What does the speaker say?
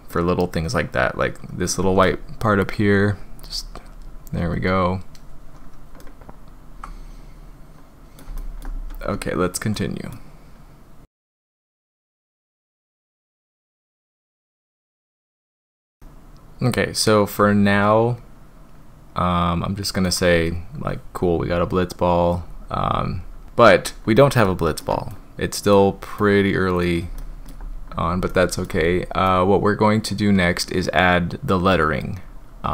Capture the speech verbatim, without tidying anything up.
for little things like that, like this little white part up here. Just there we go. Okay, let's continue. Okay, so for now, um, I'm just gonna say like, cool, we got a blitzball, um, but we don't have a blitzball. It's still pretty early on, but that's okay. Uh, what we're going to do next is add the lettering.